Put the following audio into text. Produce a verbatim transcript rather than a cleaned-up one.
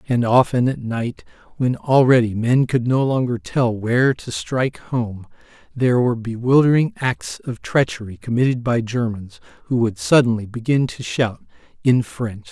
and often at night, when already men could no longer tell where to strike home, there were bewildering acts of treachery committed by Germans who would suddenly begin to shout in French,